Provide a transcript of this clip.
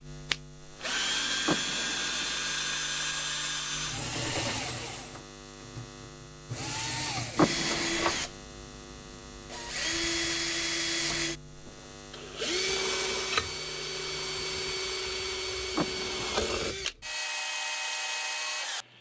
(no speech)